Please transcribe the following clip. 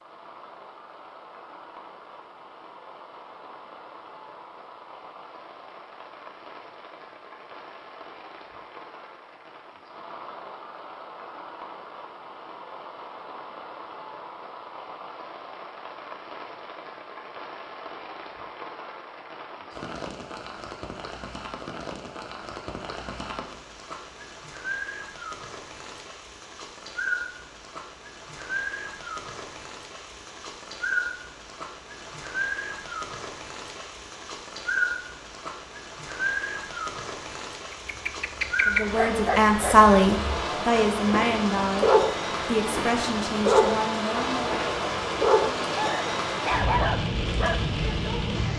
The words of Aunt Sally, that is the Marienbad, the expression changed to one